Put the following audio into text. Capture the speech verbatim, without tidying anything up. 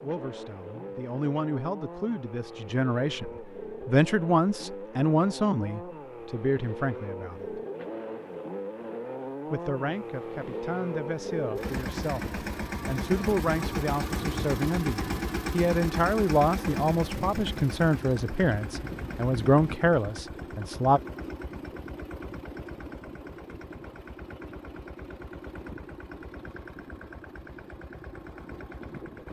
Wolverstone, the only one who held the clue to this degeneration, ventured once, and once only, to beard him frankly about it. With the rank of Capitaine de Vaisseau for yourself, and suitable ranks for the officers serving under you, he had entirely lost the almost foppish concern for his appearance, and was grown careless and sloppy.